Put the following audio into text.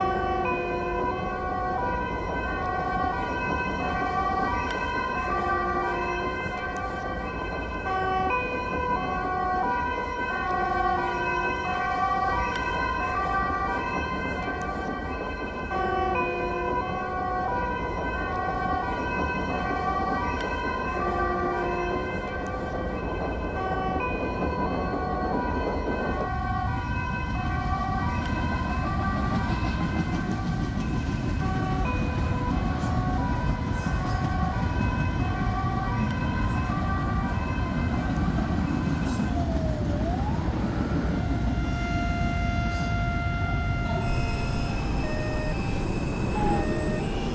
(no speech)